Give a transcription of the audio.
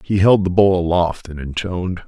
He held the bowl aloft and intoned,